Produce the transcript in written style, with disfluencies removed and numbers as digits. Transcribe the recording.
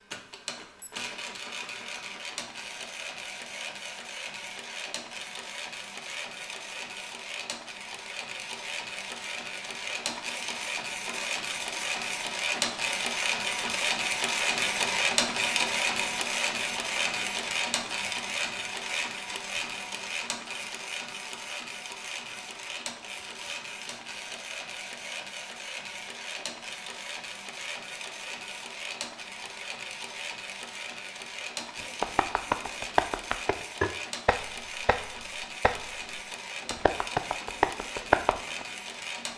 (no speech)